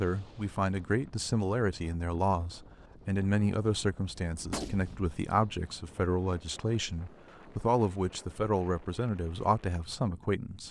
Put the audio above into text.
we find a great dissimilarity in their laws, and in many other circumstances connected with the objects of federal legislation, with all of which the federal representatives ought to have some acquaintance.